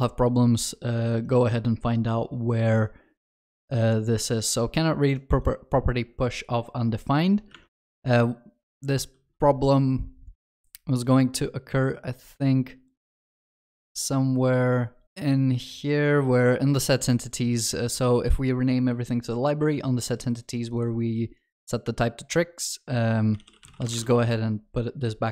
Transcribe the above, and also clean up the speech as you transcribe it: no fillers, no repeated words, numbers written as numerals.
have problems, go ahead and find out where this is. So cannot read property push of undefined. This problem was going to occur, I think, somewhere in here, where in the sets entities. So if we rename everything to the library on the sets entities where we set the type to tricks, I'll just go ahead and put this back